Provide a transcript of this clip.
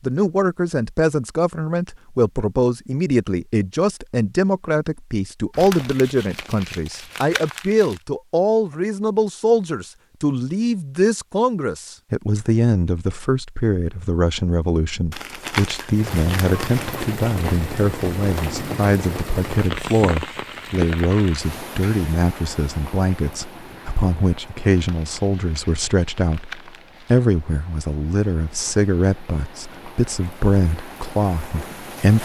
The new Workers' and Peasants' government will propose immediately a just and democratic peace to all the belligerent countries. I appeal to all reasonable soldiers to leave this Congress. It was the end of the first period of the Russian Revolution, which these men had attempted to guide in careful ways. Sides of the parqueted floor lay rows of dirty mattresses and blankets, upon which occasional soldiers were stretched out. Everywhere was a litter of cigarette butts, bits of bread, cloth, and